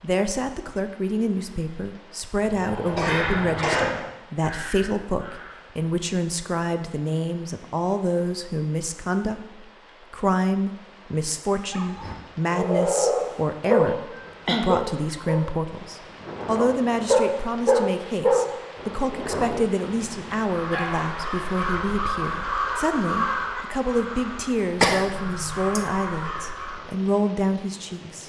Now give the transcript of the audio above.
There sat the clerk reading a newspaper spread out over the open register, that fatal book in which are inscribed the names of all those whom misconduct, crime, misfortune, madness, or error brought to these grim portals. Although the magistrate promised to make haste, Lecoq expected that at least an hour would elapse before he reappeared. Suddenly, a couple of big tears welled from his swollen eyelids and rolled down his cheeks.